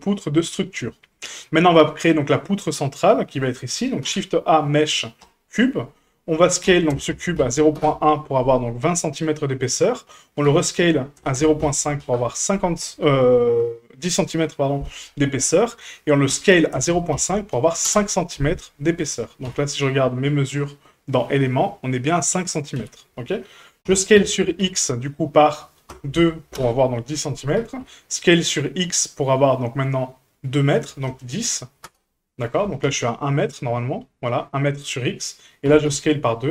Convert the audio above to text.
poutre de structure. Maintenant, on va créer donc la poutre centrale qui va être ici. Donc Shift A, Mesh, Cube. On va scale donc ce cube à 0.1 pour avoir donc 20 cm d'épaisseur. On le rescale à 0.5 pour avoir 10 cm d'épaisseur. Et on le scale à 0.5 pour avoir 5 cm d'épaisseur. Donc là, si je regarde mes mesures dans éléments, on est bien à 5 cm. Okay, je scale sur X du coup par 2 pour avoir donc 10 cm. Scale sur X pour avoir donc maintenant 2 mètres, donc 10. D'accord, donc là je suis à 1 mètre normalement, voilà, 1 mètre sur X, et là je scale par 2,